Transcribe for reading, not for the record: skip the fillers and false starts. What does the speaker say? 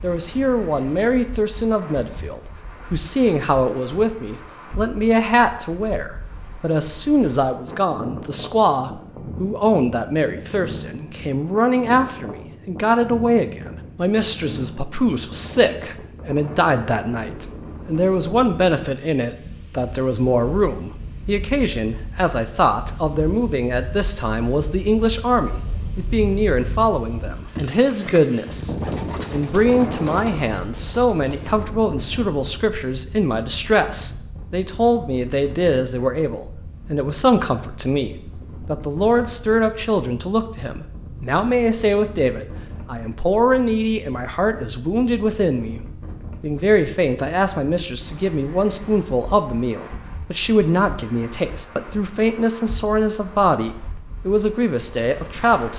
There was here one Mary Thurston of Medfield, who, seeing how it was with me, lent me a hat to wear. But as soon as I was gone, the squaw, who owned that Mary Thurston, came running after me and got it away again. My mistress's papoose was sick, and it died that night. And there was one benefit in it, that there was more room. The occasion, as I thought, of their moving at this time was the English army, it being near and following them, and his goodness in bringing to my hands so many comfortable and suitable scriptures in my distress. They told me they did as they were able, and it was some comfort to me, that the Lord stirred up children to look to him. Now may I say with David, I am poor and needy, and my heart is wounded within me. Being very faint, I asked my mistress to give me 1 spoonful of the meal, but she would not give me a taste. But through faintness and soreness of body, it was a grievous day of travel to